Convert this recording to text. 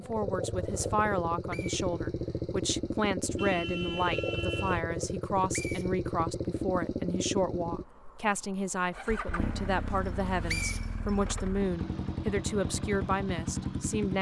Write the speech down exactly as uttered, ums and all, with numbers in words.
forwards with his firelock on his shoulder, which glanced red in the light of the fire as he crossed and recrossed before it in his short walk, casting his eye frequently to that part of the heavens from which the moon, hitherto obscured by mist, seemed now